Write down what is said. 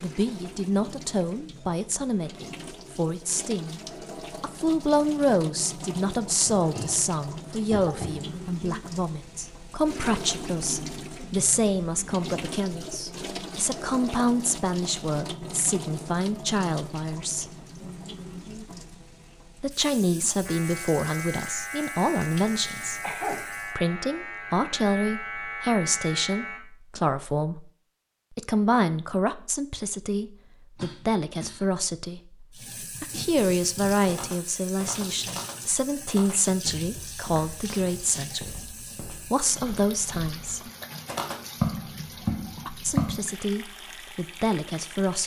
The bee did not atone by its honey-making for its sting. A full-blown rose did not absolve the sun for yellow fever and black vomit. Comprachicos, the same as compra pequeños, is a compound Spanish word signifying child virus. The Chinese have been beforehand with us in all our inventions: printing, artillery, Harry station, chloroform. It combined corrupt simplicity with delicate ferocity, a curious variety of civilization. The 17th century, called the Great Century, was of those times. Simplicity with delicate ferocity.